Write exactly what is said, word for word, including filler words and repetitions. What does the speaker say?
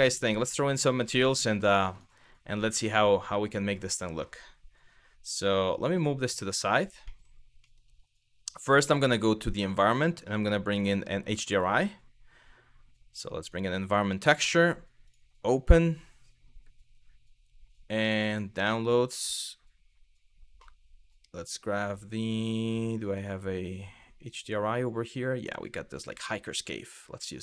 guys think? Let's throw in some materials and uh, and let's see how, how we can make this thing look. So let me move this to the side. First, I'm going to go to the environment and I'm going to bring in an H D R I. So let's bring in environment texture, open, and downloads. Let's grab the, do I have a H D R I over here? Yeah, we got this like Hiker's Cave. Let's use